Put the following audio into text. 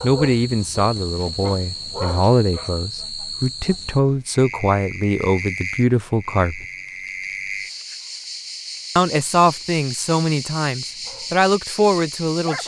Nobody even saw the little boy in holiday clothes, who tiptoed so quietly over the beautiful carpet. I found a soft thing so many times that I looked forward to a little